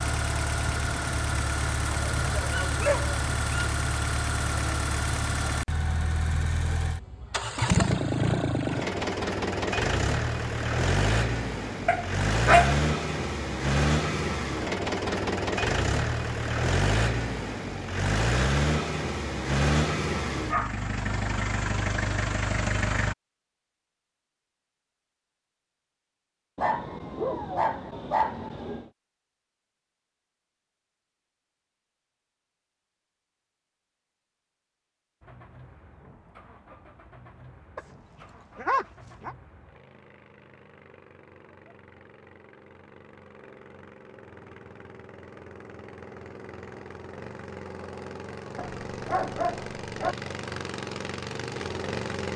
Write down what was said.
(no speech)